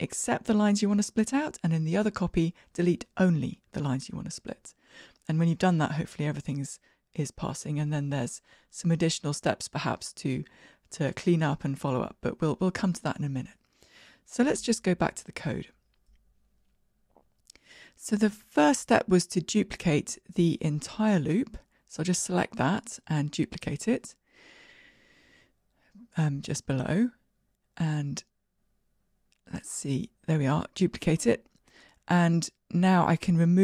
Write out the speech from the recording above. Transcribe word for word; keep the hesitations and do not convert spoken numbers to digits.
accept the lines you want to split out, and in the other copy, delete only the lines you want to split. And when you've done that, hopefully everything is, is passing, and then there's some additional steps perhaps to, to clean up and follow up, but we'll, we'll come to that in a minute. So let's just go back to the code. So the first step was to duplicate the entire loop. So I'll just select that and duplicate it um, just below. And let's see, there we are, duplicate it. And now I can remove